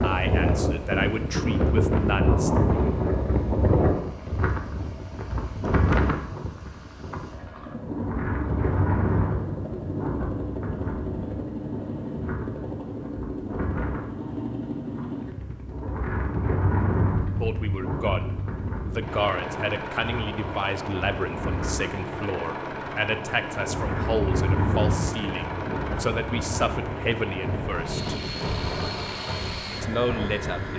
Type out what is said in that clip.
I answered that I would treat with none. Thought we were gone. The guards had a cunningly devised labyrinth on the second floor and attacked us from holes in a false ceiling, so that we suffered heavily at first. Sloane let up